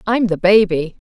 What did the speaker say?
I'm the baby.